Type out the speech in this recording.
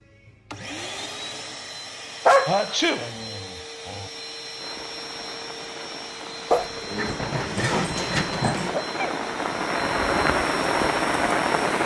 2.